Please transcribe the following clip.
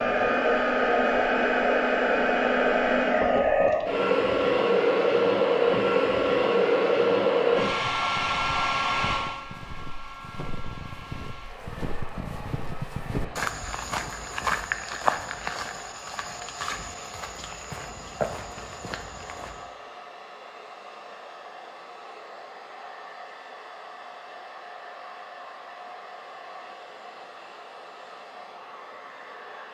(no speech)